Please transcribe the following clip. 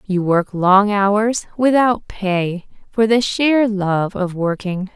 You work long hours without pay for the sheer love of working.